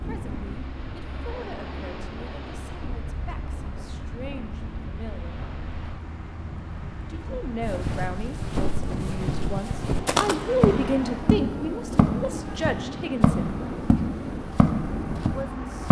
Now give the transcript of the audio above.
Presently, it further occurred to me that the silhouette's back seems strangely familiar. Do you know, Brownie, Wilson mused once, I really begin to think we must have misjudged Higginson. He wasn't